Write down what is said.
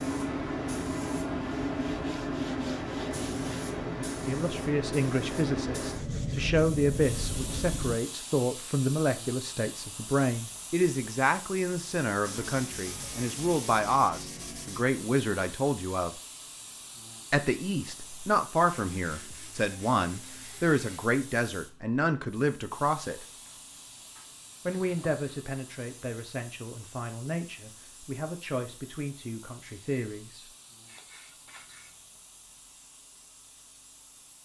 The illustrious English physicist, to show the abyss which separates thought from the molecular states of the brain. It is exactly in the center of the country, and is ruled by Oz, the great wizard I told you of. At the east, not far from here, said one, there is a great desert, and none could live to cross it. When we endeavour to penetrate their essential and final nature, we have a choice between two contrary theories.